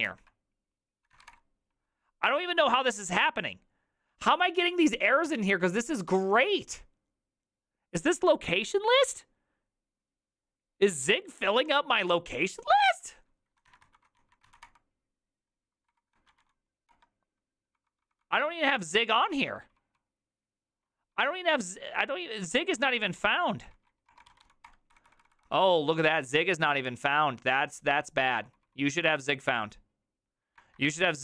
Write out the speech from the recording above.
here. I don't even know how this is happening. How am I getting these errors in here? Because this is great. Is this location list? Is Zig filling up my location list? I don't even have Zig on here. Zig is not even found. Oh, look at that. Zig is not even found. That's bad. You should have Zig found. You should have